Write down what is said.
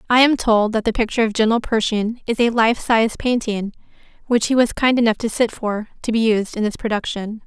I am told that the picture of General Pershing is a life-size painting, which he was kind enough to sit for to be used in this production.